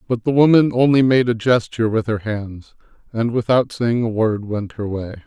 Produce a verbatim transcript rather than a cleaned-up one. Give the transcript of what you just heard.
But the woman only made a gesture with her hands, and without saying a word went her way.